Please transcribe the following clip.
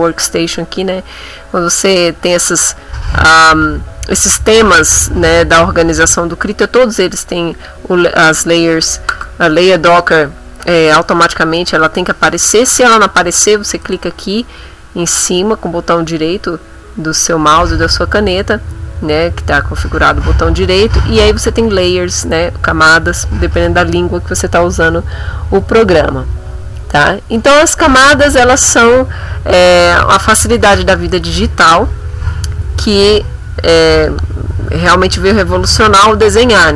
workstation aqui, né? Quando você tem esses temas, né, da organização do Krita, todos eles têm as layers. A layer Docker automaticamente ela tem que aparecer. Se ela não aparecer, você clica aqui em cima com o botão direito do seu mouse, da sua caneta, né, que está configurado o botão direito, e aí você tem layers, né, camadas, dependendo da língua que você está usando o programa, tá? Então as camadas, elas são a facilidade da vida digital que realmente veio revolucionar o desenhar,